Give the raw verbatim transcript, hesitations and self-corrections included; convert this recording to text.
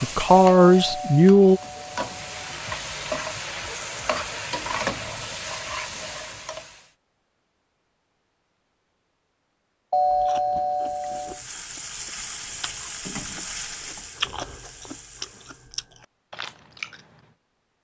cars, mules.